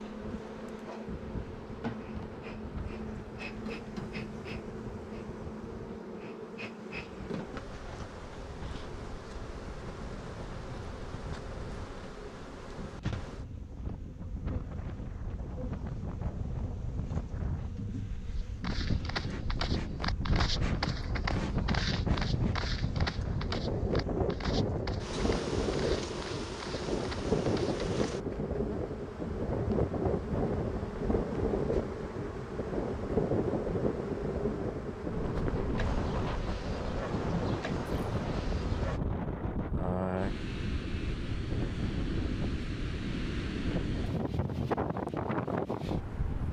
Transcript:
(no speech)